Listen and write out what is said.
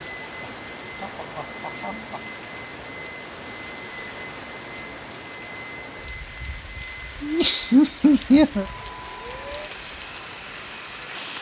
Yeah.